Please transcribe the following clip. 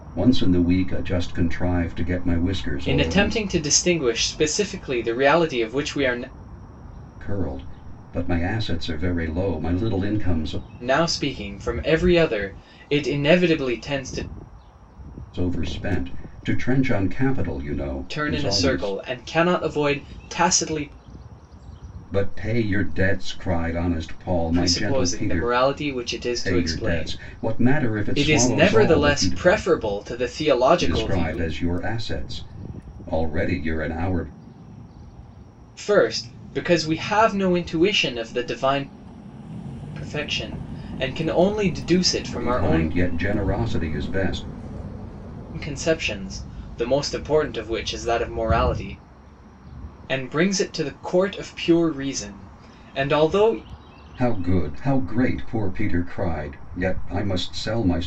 Once in the week I just contrive to get my whiskers in attempting to distinguish specifically the reality of which we are curled, but my assets are very low, my little incomes now speaking from every other, it inevitably tends to overspent. To trench on capital, you know, turn in a circle, and cannot avoid tacitly. But pay your debts, cried honest Paul, my gentle Peter. The morality which it is to explain. What matter if it is nevertheless preferable to the theological described view as your assets. Already you're an hour. First, because we have no intuition of the divine perfection, and can only deduce it from our own. Yet generosity is best. Conceptions, the most important of which is that of morality, and brings it to the court of pure reason. And although how good, how great, poor Peter cried, yet I must sell my